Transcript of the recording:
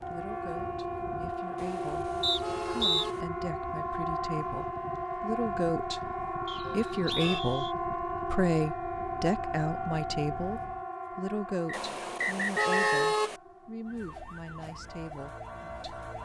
Little goat, if you're able, come and deck my pretty table. Little goat, if you're able, pray, deck out my table. Little goat, when you're able, remove my nice table.